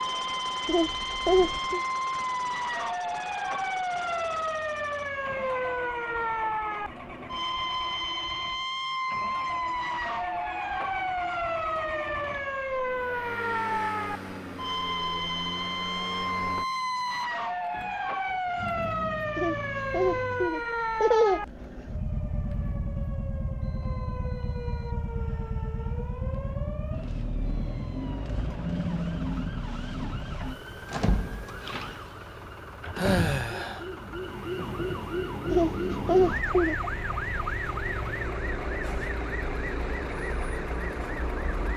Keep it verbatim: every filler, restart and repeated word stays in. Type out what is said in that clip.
(no speech)